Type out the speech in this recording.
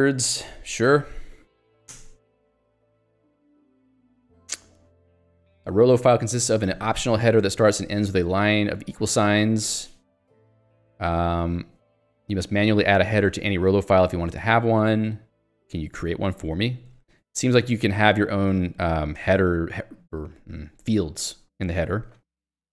Birds, sure. A Rolo file consists of an optional header that starts and ends with a line of equal signs. You must manually add a header to any Rolo file if you wanted to have one. Can you create one for me? It seems like you can have your own header or fields in the header.